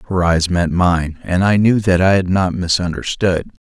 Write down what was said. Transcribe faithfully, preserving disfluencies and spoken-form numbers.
Her eyes met mine, and I knew that I had not misunderstood.